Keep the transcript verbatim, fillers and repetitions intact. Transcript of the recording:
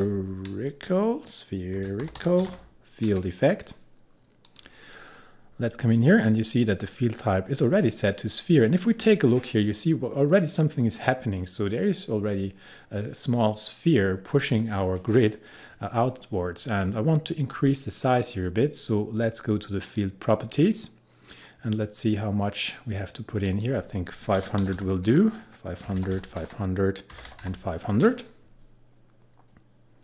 Spherical, spherical field effect. Let's come in here and you see that the field type is already set to sphere. And if we take a look here, you see already something is happening. So there is already a small sphere pushing our grid uh, outwards. And I want to increase the size here a bit. So let's go to the field properties and let's see how much we have to put in here. I think five hundred will do. five hundred, five hundred, and five hundred.